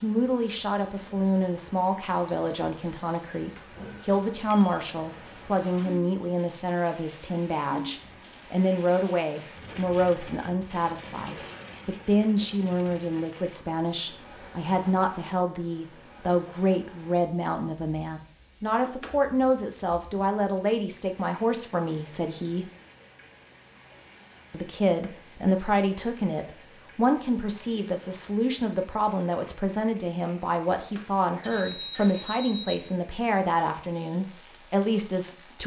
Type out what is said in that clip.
He moodily shot up a saloon in a small cow village on Quintana Creek, killed the town marshal, plugging him neatly in the center of his tin badge, and then rode away, morose and unsatisfied. But then she murmured in liquid Spanish, "I had not beheld thee, thou great red mountain of a man." "Not if the court knows itself do I let a lady stake my horse for me," said he. The kid, and the pride he took in it, one can perceive that the solution of the problem that was presented to him by what he saw and heard from his hiding place in the pear that afternoon, at least as to